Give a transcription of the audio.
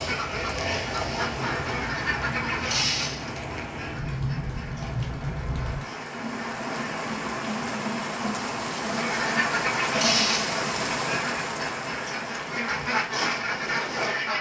(no speech)